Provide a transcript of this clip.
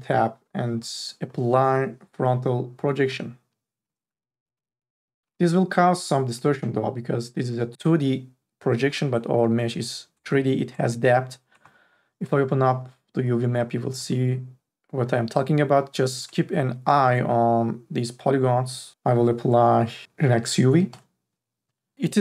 tab and apply frontal projection. This will cause some distortion though, because this is a 2D projection, but our mesh is 3D, it has depth. If I open up the UV map, you will see what I'm talking about. Just keep an eye on these polygons. I will apply Relax UV.